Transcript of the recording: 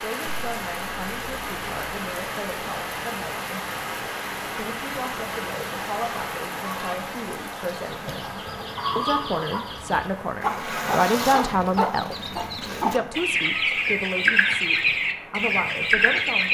Service gunmen coming to assist her at the nearest credit card, but no one answered. She was 2 blocks up the road to call up Apples and try a few weeks for a sanitary. In Jack Horner sat in a corner, riding downtown on the L. He jumped to his feet, gave a lady a seat on the wire, but then found